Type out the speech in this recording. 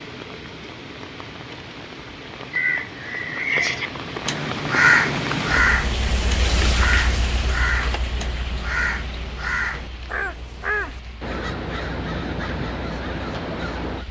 (no speech)